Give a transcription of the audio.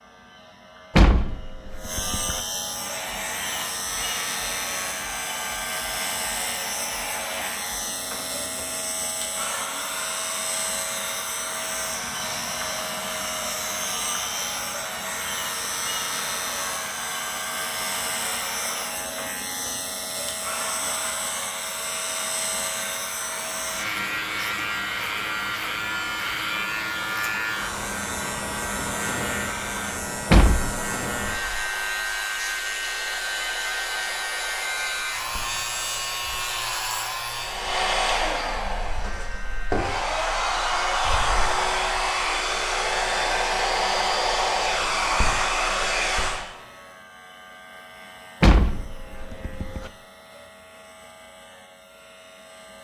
(no speech)